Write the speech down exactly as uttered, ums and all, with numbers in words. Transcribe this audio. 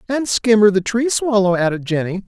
And Skimmer the tree swallow, added Jenny.